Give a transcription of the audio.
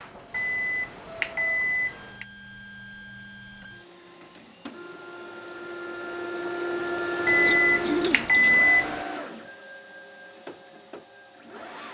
(no speech)